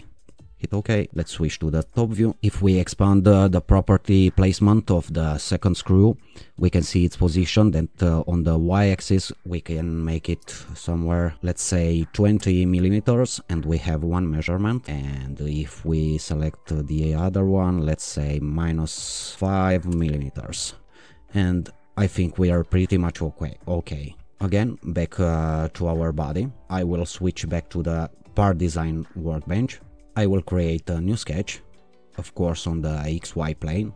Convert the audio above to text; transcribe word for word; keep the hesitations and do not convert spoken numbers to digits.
Hit OK. Let's switch to the top view. If we expand uh, the property placement of the second screw, we can see its position. Then uh, on the y-axis we can make it somewhere, let's say twenty millimeters, and we have one measurement. And if we select the other one, let's say minus five millimeters, and I think we are pretty much okay. Okay. Again, back uh, to our body. I will switch back to the part design workbench. I will create a new sketch, of course on the X Y plane.